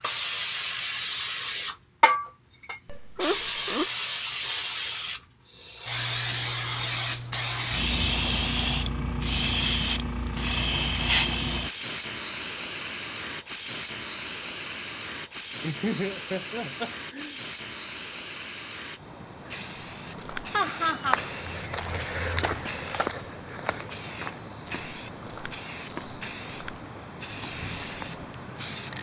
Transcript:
(no speech)